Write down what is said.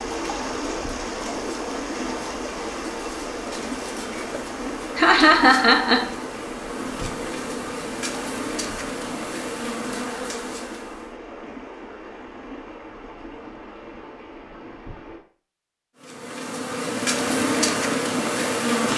(no speech)